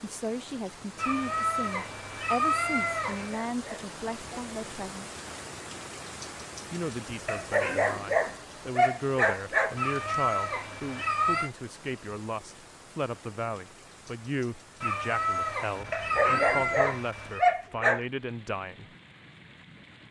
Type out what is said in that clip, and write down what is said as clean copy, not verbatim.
And so she has continued to sing, ever since in the lands that were blessed by her travels. You know the details better than I. There was a girl there, a mere child, who, hoping to escape your lust, fled up the valley. But you jackal of hell, you caught her and left her, violated and dying.